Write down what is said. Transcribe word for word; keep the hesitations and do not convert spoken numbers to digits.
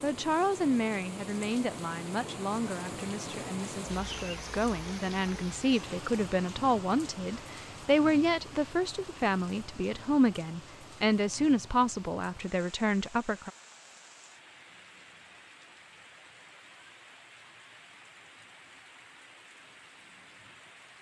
Though Charles and Mary had remained at Lyme much longer after Mister and Missus Musgrove's going than Anne conceived they could have been at all wanted, they were yet the first of the family to be at home again, and as soon as possible after their return to Uppercross.